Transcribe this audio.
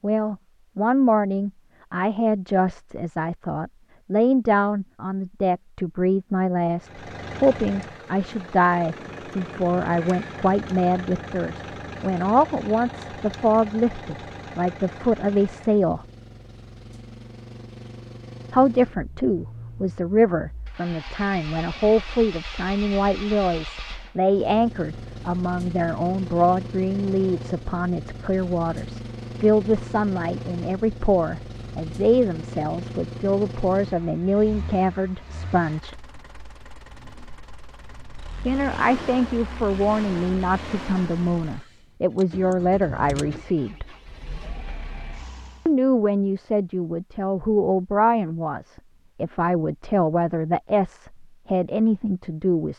Well, one morning I had just as I thought, lain down on the deck to breathe my last, hoping I should die before I went quite mad with thirst, when all at once the fog lifted like the foot of a sail. How different, too, was the river from the time when a whole fleet of shining white lilies lay anchored among their own broad green leaves upon its clear waters, filled with sunlight in every pore, as they themselves would fill the pores of a million-caverned sponge. Skinner, I thank you for warning me not to come to Mona. It was your letter I received. You knew when you said you would tell who O'Brien was, if I would tell whether the S had anything to do with